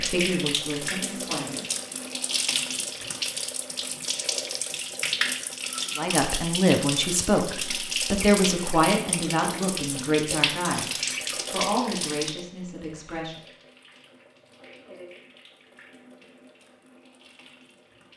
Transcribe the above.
Figured was glistening and quiet. Light up and live when she spoke, but there was a quiet and devout look in the great dark eyes, for all her graciousness of expression.